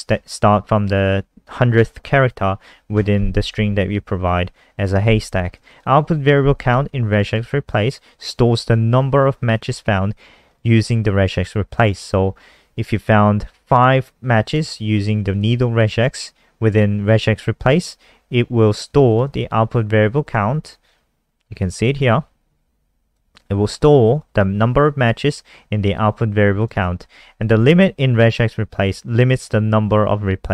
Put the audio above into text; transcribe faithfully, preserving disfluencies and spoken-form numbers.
st start from the hundredth character within the string that we provide as a haystack. Output variable count in regex replace stores the number of matches found using the regex replace. So if you found five matches using the needle regex within regex replace, it will store the output variable count. You can see it here. It will store the number of matches in the output variable count, and the limit in regex replace limits the number of replace